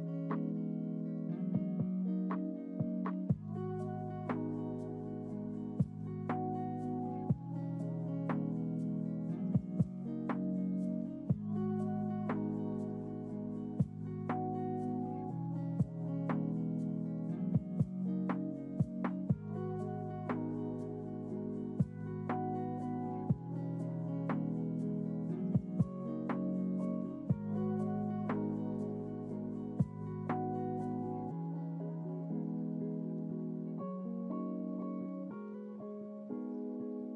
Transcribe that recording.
(no speech)